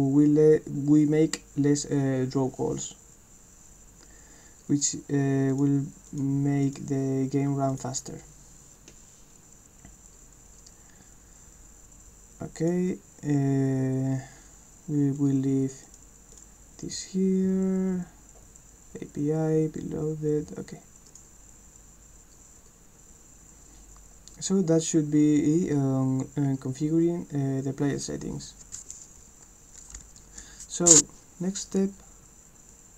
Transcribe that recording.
we make less draw calls, which will make the game run faster. Okay, we will leave this here, API below that. Okay, so that should be configuring the player settings. So next step